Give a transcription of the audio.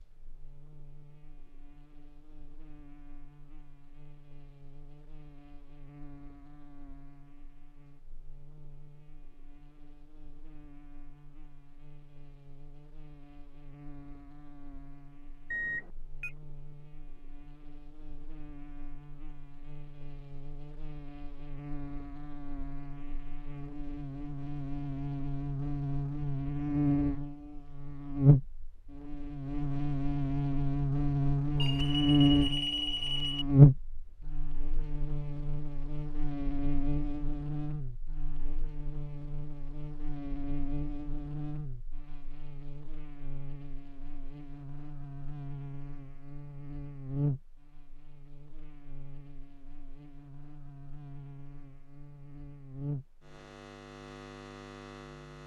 (no speech)